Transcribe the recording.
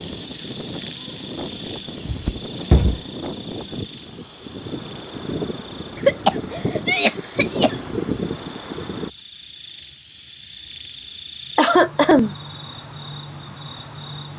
(no speech)